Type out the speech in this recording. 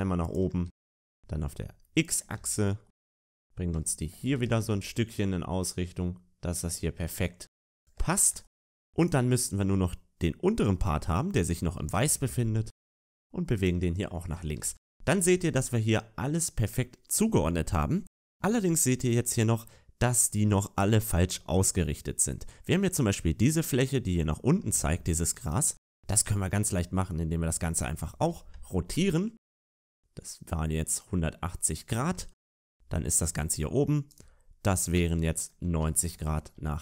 einmal nach oben. Dann auf der X-Achse bringen uns die hier wieder so ein Stückchen in Ausrichtung, dass das hier perfekt passt. Und dann müssten wir nur noch den unteren Part haben, der sich noch im Weiß befindet, und bewegen den hier auch nach links. Dann seht ihr, dass wir hier alles perfekt zugeordnet haben. Allerdings seht ihr jetzt hier noch, dass die noch alle falsch ausgerichtet sind. Wir haben hier zum Beispiel diese Fläche, die hier nach unten zeigt, dieses Gras. Das können wir ganz leicht machen, indem wir das Ganze einfach auch rotieren. Das waren jetzt 180 Grad. Dann ist das Ganze hier oben. Das wären jetzt 90 Grad nach